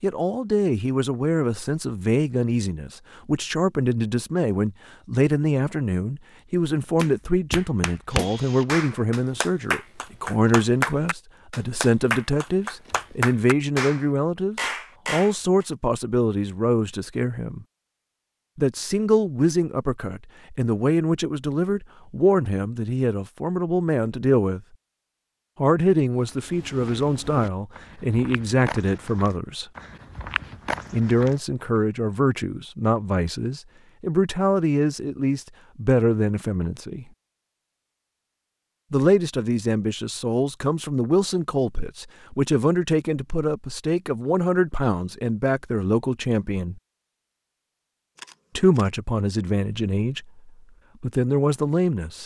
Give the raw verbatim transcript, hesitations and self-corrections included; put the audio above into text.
Yet all day he was aware of a sense of vague uneasiness, which sharpened into dismay when, late in the afternoon, he was informed that three gentlemen had called and were waiting for him in the surgery. A coroner's inquest, a descent of detectives, an invasion of angry relatives, all sorts of possibilities rose to scare him. That single whizzing uppercut, and the way in which it was delivered, warned him that he had a formidable man to deal with. Hard-hitting was the feature of his own style, and he exacted it from others. Endurance and courage are virtues, not vices, and brutality is, at least, better than effeminacy. The latest of these ambitious souls comes from the Wilson coal pits, which have undertaken to put up a stake of one hundred pounds and back their local champion. Too much upon his advantage in age. But then there was the lameness.